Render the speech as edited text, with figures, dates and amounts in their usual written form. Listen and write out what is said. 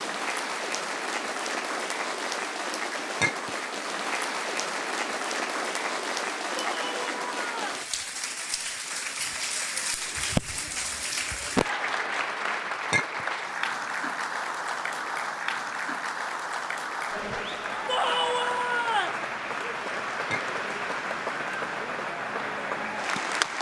(no speech)